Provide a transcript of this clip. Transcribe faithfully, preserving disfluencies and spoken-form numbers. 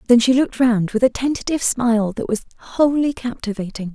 Then she looked round with a tentative smile that was wholly captivating.